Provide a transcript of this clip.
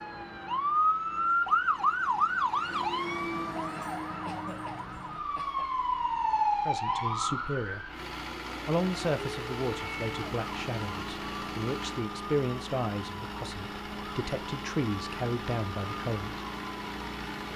Present to his superior. Along the surface of the water floated black shadows, in which the experienced eyes of the Cossack detected trees carried down by the current.